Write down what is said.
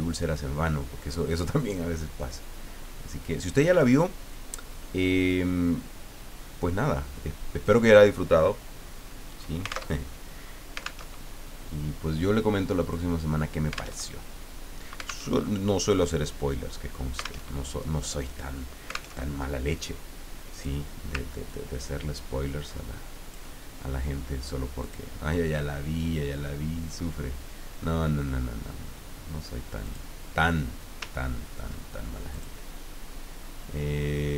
úlceras en vano, porque eso también a veces pasa. Así que si usted ya la vio, pues nada, espero que ya la haya disfrutado, ¿sí? Y pues yo le comento la próxima semana qué me pareció. No suelo hacer spoilers, que conste, no soy tan mala leche, ¿sí? de hacerle spoilers a la gente solo porque ya la vi, sufre. No soy tan mala gente.